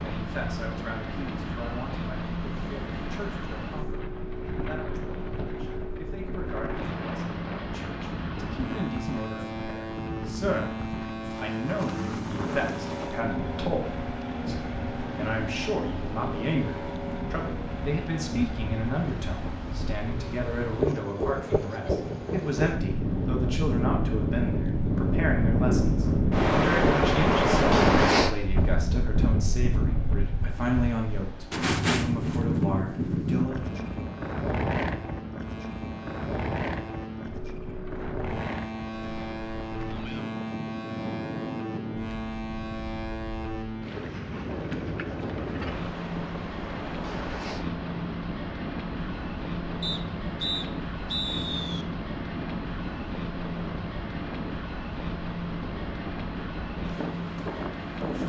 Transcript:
confess I was rather keen to draw Monty by me, but feared that the church was their property, and that I was their privilege, if they could regard it as a blessing of our church, to keep it in decent order and repair. Sir, I know you would be vexed if you had me told, said he, and I am sure you will not be angry with me for troubling you. They had been speaking in an undertone, standing together at a window apart from the rest. It was empty, though the children ought to have been there, preparing their lessons. "Wonder if you changed so?" asked Lady Augusta, her tone savory of ridicule. "I finally unyoked from a Cour d'Ivoire, diligently."